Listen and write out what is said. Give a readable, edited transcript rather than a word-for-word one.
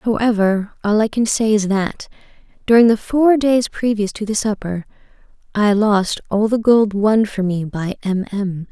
However, all I can say is that, during the 4 days previous to the supper, I lost all the gold won for me by MM.